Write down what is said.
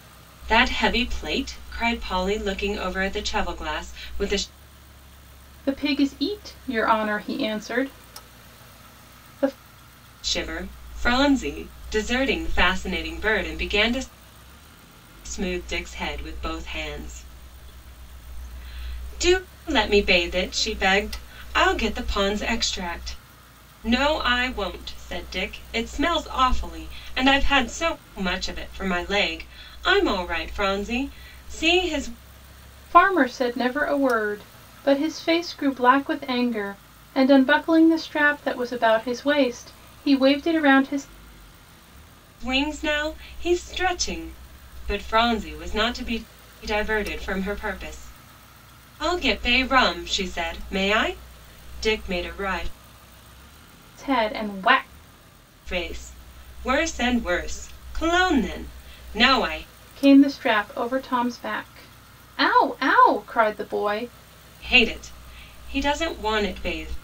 "That heavy plate?" cried Polly, looking over at the cheval glass with a "The pig is eat, your honor," he answered. Shiver. Phronsie, deserting the fascinating bird, began to smooth Dick's head with both hands. "Do let me bathe it," she begged. "I'll get the Pond's Extract." "No, I won't," said Dick. "It smells awfully, and I've had so much of it for my leg. I'm all right, Phronsie. See, his—" Farmer said never a word, but his face grew black with anger, and unbuckling the strap that was about his waist, he waved it around his wings. "Now he's stretching." But Phronsie was not to be diverted from her purpose. "I'll get bay rum," she said. "May I?" Dick made a wry head and whack face. "Worse and worse. Cologne, then." "No, I—" came the strap over Tom's back. "Ow, ow!" cried the boy. "Hate it. He doesn't want it bathed,"